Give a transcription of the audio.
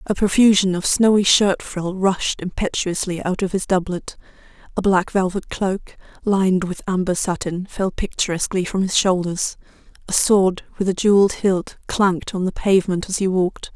A profusion of snowy shirt frill rushed impetuously out of his doublet. A black velvet cloak, lined with amber satin, fell picturesquely from his shoulders. A sword with a jewelled hilt clanked on the pavement as he walked.